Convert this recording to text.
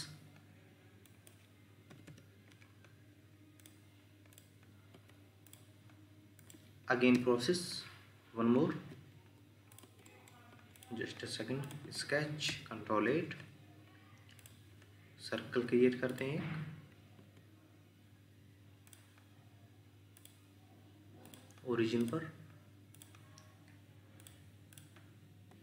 Again process one more, just a second, sketch, Ctrl 8, circle create करते हैं origin पर,